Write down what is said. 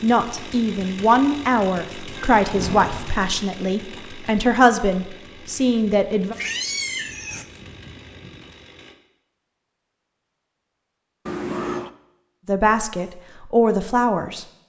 "Not even 1 hour," cried his wife passionately, and her husband, seeing that the basket or the flowers.